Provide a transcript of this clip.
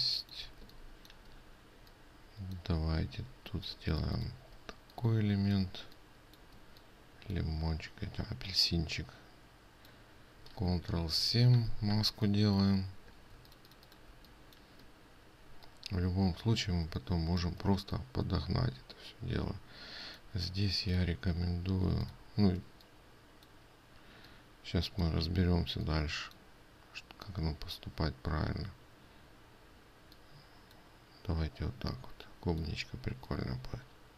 Давайте тут сделаем такой элемент. Лимончик, апельсинчик. Ctrl-7, маску делаем. В любом случае мы потом можем просто подогнать это все дело. Здесь я рекомендую, сейчас мы разберемся дальше, как нам поступать правильно. Давайте вот так вот. Клубничка прикольно будет.